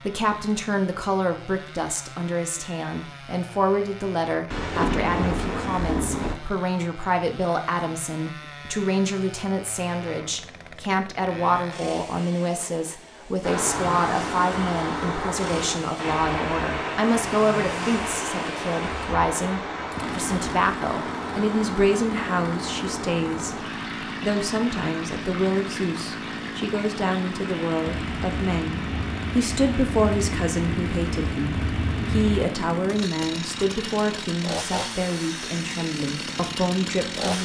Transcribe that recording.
The captain turned the color of brick dust under his tan and forwarded the letter, after adding a few comments, per Ranger Private Bill Adamson, to Ranger Lieutenant Sandridge, camped at a waterhole on the Nueces with a squad of 5 men in preservation of law and order. "I must go over to Fleet's," said the kid, rising, "for some tobacco." And in his brazen house she stays, though sometimes, at the will of Zeus, she goes down into the world of men. He stood before his cousin who hated him. He, a towering man, stood before a king who sat there weak and trembling. A foam dripped from